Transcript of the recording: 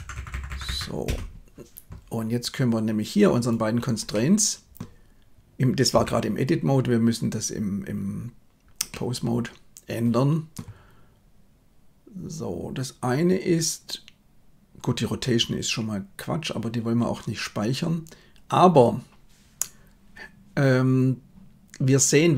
So, und jetzt können wir nämlich hier unseren beiden Constraints, das war gerade im Edit-Mode, wir müssen das im Pose-Mode ändern. So, das eine ist, gut, die Rotation ist schon mal Quatsch, aber die wollen wir auch nicht speichern. Aber wir sehen,